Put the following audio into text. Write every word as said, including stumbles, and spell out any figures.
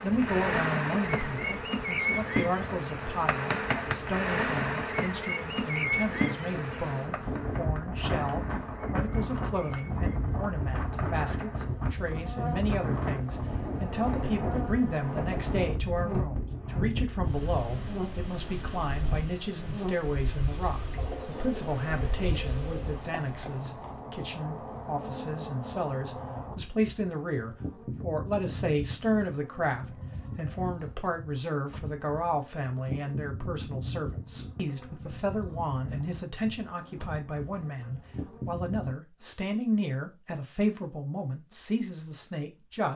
Let me go around among the people and select the articles of pottery, stone implements, instruments and utensils made of bone, horn, shell, articles of clothing and ornament, baskets, trays, and many other things, and tell the people to bring them the next day to our rooms. To reach it from below, it must be climbed by niches and stairways in the rock. The principal habitation, with its annexes, kitchen, offices, and cellars, was placed in the rear, or let us say stern of the craft, and formed a part reserved for the Garral family and their personal servants. Pleased with the feather wand and his attention occupied by one man, while another, standing near, at a favorable moment seizes the snake just